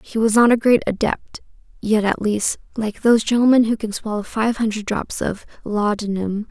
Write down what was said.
He was not a great adept, yet at least, like those gentlemen who can swallow 500 drops of laudanum